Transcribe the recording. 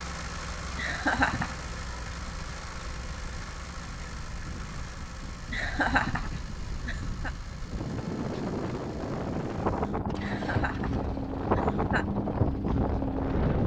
(no speech)